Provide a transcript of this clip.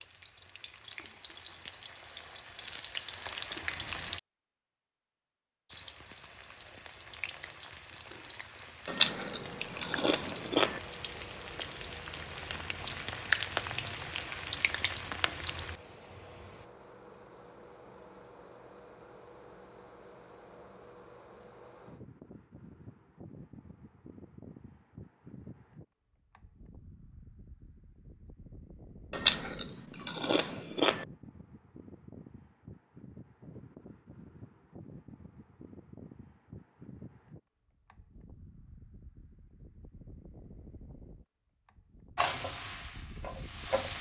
(no speech)